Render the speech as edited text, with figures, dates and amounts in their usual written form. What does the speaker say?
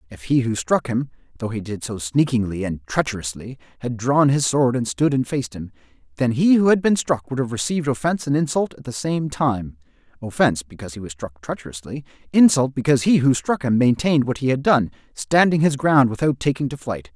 If he who struck him, though he did so sneakingly and treacherously, had drawn his sword and stood and faced him, then he who had been struck would have received offense and insult at the same time. Offense because he was struck treacherously, insult because he who struck him maintained what he had done, standing his ground without taking to flight.